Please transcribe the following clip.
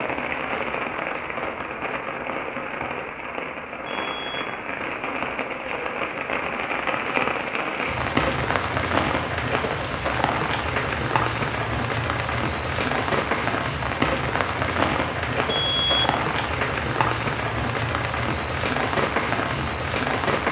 (no speech)